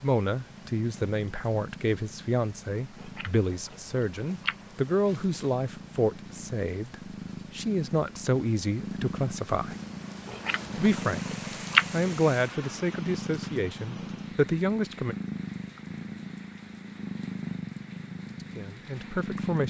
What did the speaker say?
Mona, to use the name Powart gave his fiancée, Billy's surgeon, the girl whose life Fort saved, she is not so easy to classify. To be frank, I am glad, for the sake of the association, that the youngest and perfect formation